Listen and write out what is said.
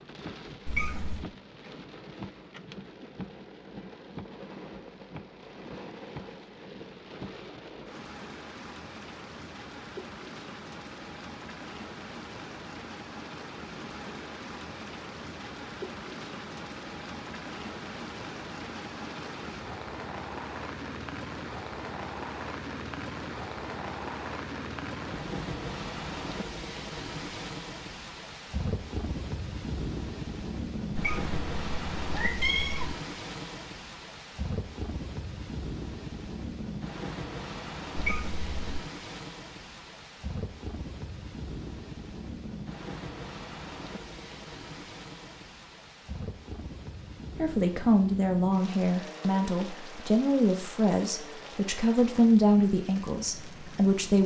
Carefully combed their long hair, mantle, generally of frizz, which covered them down to the ankles, and which they